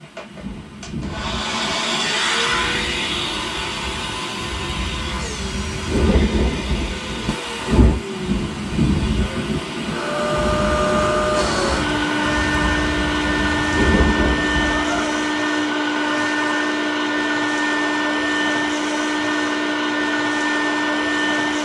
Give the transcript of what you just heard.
(no speech)